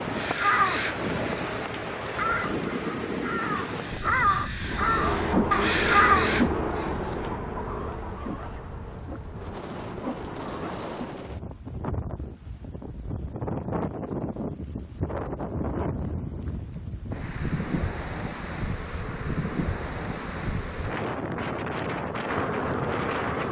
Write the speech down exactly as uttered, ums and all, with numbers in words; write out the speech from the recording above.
(no speech)